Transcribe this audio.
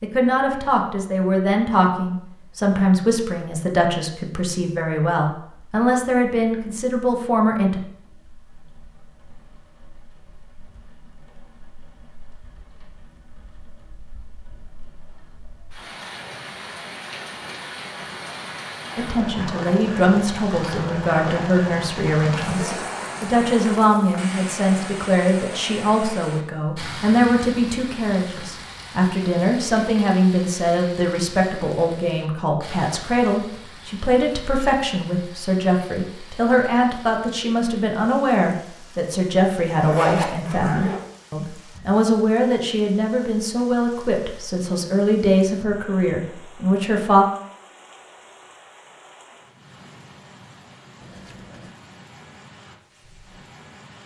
They could not have talked as they were then talking, sometimes whispering as the Duchess could perceive very well, unless there had been considerable former attention to Lady Drummond's troubles in regard to her nursery arrangements. The Duchess of Omnium had since declared that she also would go, and there were to be 2 carriages. After dinner, something having been said of the respectable old game called Cat's Cradle, she played it to perfection with Sir Geoffrey, till her aunt thought that she must have been unaware that Sir Geoffrey had a wife and family, and was aware that she had never been so well equipped since those early days of her career, in which her father